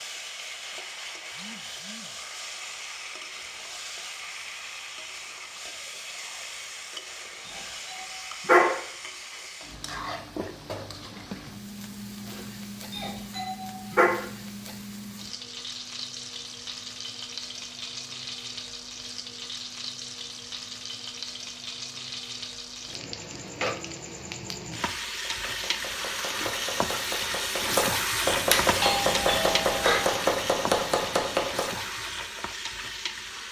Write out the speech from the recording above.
(no speech)